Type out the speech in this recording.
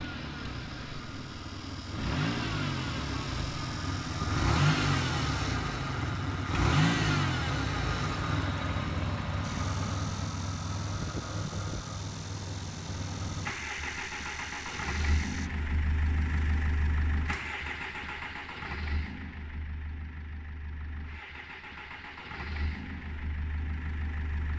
(no speech)